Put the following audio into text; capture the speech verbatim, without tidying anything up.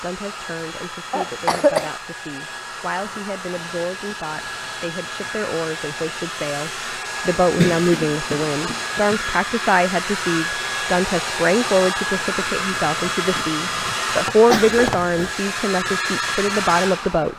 Dantes turned and perceived that they had got out to sea. While he had been absorbed in thought, they had shipped their oars and hoisted sail. The boat was now moving with the wind. Charm's practiced eye had perceived. Dantes sprang forward to precipitate himself into the sea, but four vigorous arms seized him as his feet quitted the bottom of the boat.